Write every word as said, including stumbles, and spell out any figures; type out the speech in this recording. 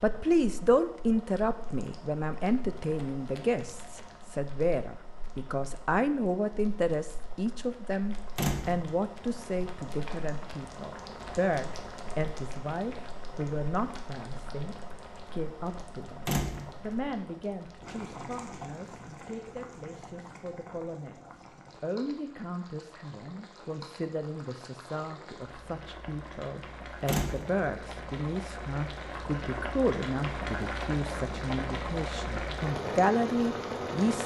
"But please don't interrupt me when I'm entertaining the guests," said Vera, "because I know what interests each of them and what to say to different people." Bert and his wife, who were not dancing, came up to them. The men began to choose partners to take their places for the Polonaise. Only Countess Helen, considering the society of such people as the Berts beneath her, would be cruel enough to refuse such an invitation. From the gallery, these